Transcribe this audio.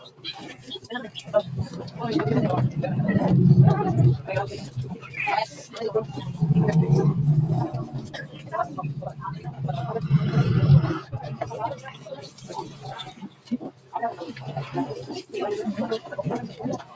(no speech)